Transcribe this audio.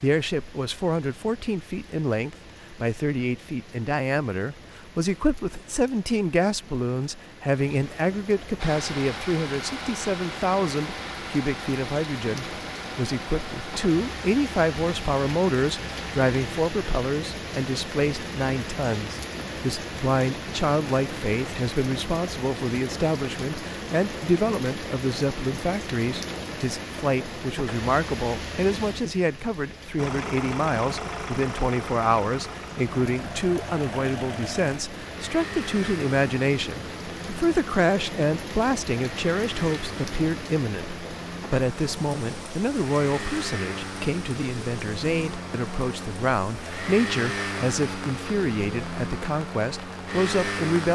The airship was 414 feet in length by 38 feet in diameter, was equipped with 17 gas balloons having an aggregate capacity of 367,000 cubic feet of hydrogen, was equipped with 2 85 horsepower motors driving 4 propellers and displaced 9 tons. This blind, childlike faith has been responsible for the establishment and development of the Zeppelin factories, his flight, which was remarkable inasmuch as he had covered 380 miles within 24 hours, including 2 unavoidable descents, struck the Teuton imagination. A further crash and blasting of cherished hopes appeared imminent. But at this moment, another royal personage came to the inventor's aid and approached the ground. Nature, as if infuriated at the conquest, rose up in rebellion.